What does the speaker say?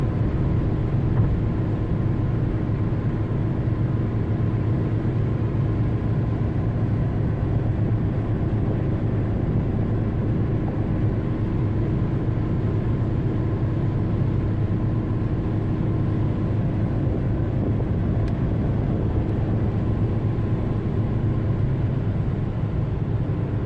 (no speech)